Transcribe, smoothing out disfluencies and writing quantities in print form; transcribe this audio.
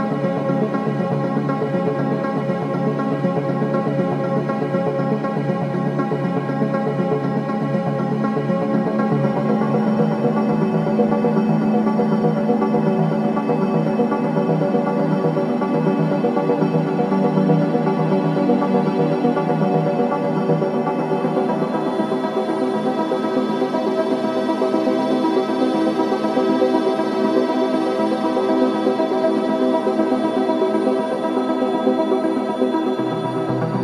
(no speech)